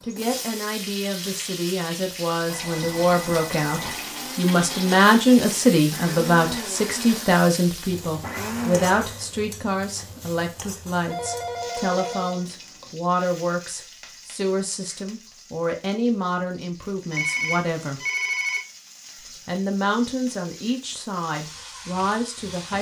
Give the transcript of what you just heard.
To get an idea of the city as it was when the war broke out, you must imagine a city of about 60,000 people, without streetcars, electric lights, telephones, waterworks, sewer system, or any modern improvements whatever. And the mountains on each side rise to the height